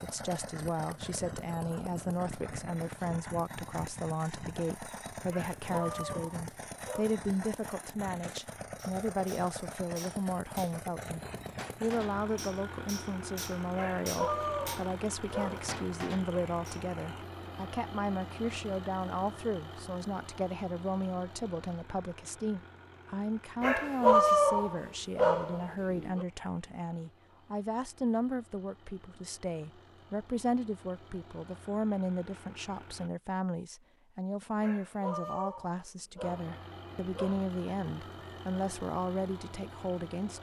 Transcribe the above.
"It's just as well," she said to Annie as the Northwicks and their friends walked across the lawn to the gate, where they had carriages waiting. They'd have been difficult to manage, and everybody else would feel a little more at home without them. We'll allow that the local influences were malarial, but I guess we can't excuse the invalid altogether. I kept my Mercutio down all through, so as not to get ahead of Romeo or Tybalt in the public esteem. "I'm counting on Mrs. Saver," she added in a hurried undertone to Annie. "I've asked a number of the work people to stay, representative work people, the foremen in the different shops and their families, and you'll find your friends of all classes together, the beginning of the end, unless we're all ready to take hold against